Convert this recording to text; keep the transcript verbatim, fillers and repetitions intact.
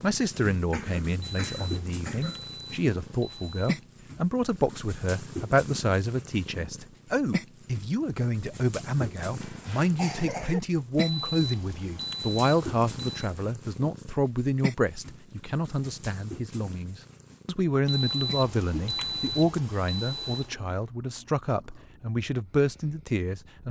My sister-in-law came in later on in the evening. She is a thoughtful girl, and brought a box with her about the size of a tea chest. Oh, if you are going to Oberammergau, mind you take plenty of warm clothing with you. The wild heart of the traveller does not throb within your breast. You cannot understand his longings. As we were in the middle of our villainy, the organ grinder or the child would have struck up, and we should have burst into tears and